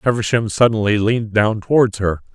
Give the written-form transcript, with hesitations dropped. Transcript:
Havisham suddenly leaned down towards her.